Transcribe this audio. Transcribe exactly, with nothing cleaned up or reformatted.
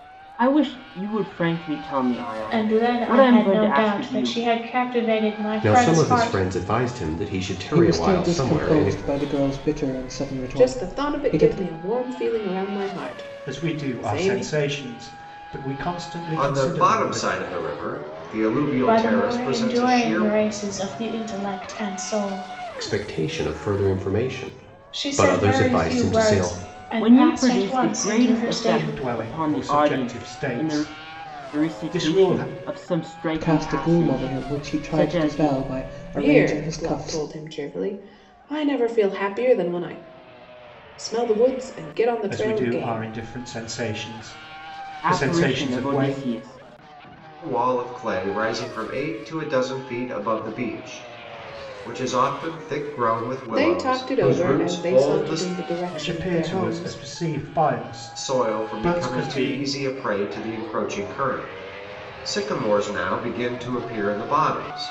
I wish you would frankly tell me, Ion. And then what I I'm had no doubt that she had captivated my now, friend's heart. Now some of his friends advised him that he should tarry a while somewhere. He was still discomposed by the girl's bitter and sudden retort. Just the thought of it gives me a warm feeling around my heart. As we do our sensations, but we constantly on the bottom side of the river, the alluvial terrace presents a sheer races of the intellect and soul. Expectation of further information. She but others advised him to sail. When you produce the greatest effect upon the audience in the recitation of some striking cast a gloom over him, which he tried to dispel by arranging his cuffs. Told him cheerfully, I never feel happier than when I smell the woods and get on the trail again. As we do our indifferent sensations. The sensations of weight. A wall of clay rising from eight to a dozen feet above the beach, which is often thick grown with willows. They talked it over and they sought it in the direction of their homes. As perceived by us. Soil from becoming too easy a prey to the encroaching current. Sycamores now begin to appear in the bottoms.